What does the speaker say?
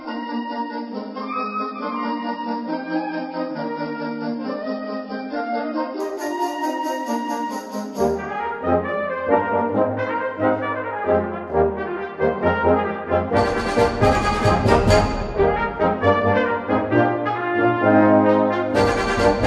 (no speech)